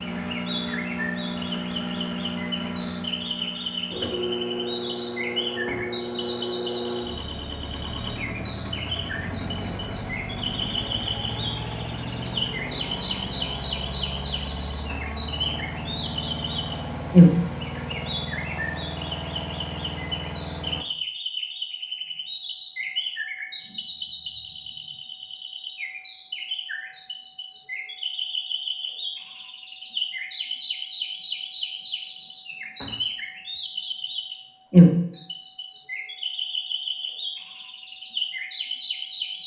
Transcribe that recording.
(no speech)